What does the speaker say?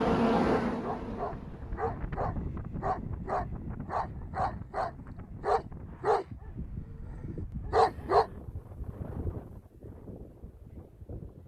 (no speech)